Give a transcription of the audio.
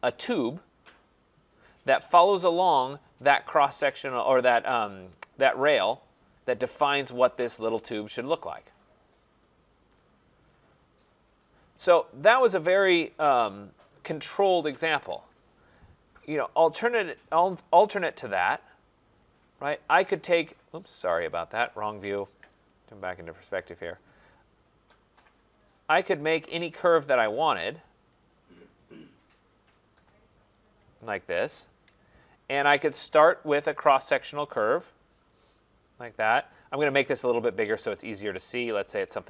a tube that follows along that cross-section or that rail that defines what this little tube should look like. So that was a very controlled example. You know, alternate to that, right? I could take, oops, sorry about that, wrong view. Come back into perspective here. I could make any curve that I wanted, like this, and I could start with a cross-sectional curve, like that. I'm going to make this a little bit bigger so it's easier to see. Let's say it's something